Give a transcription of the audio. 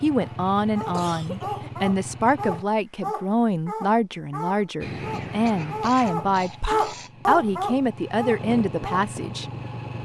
He went on, and the spark of light kept growing larger and larger, and by and by, pop! Out he came at the other end of the passage.